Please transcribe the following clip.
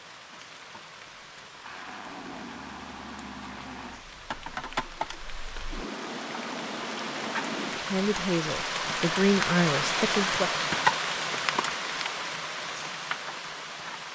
Candied hazel, the green iris thickly flecked.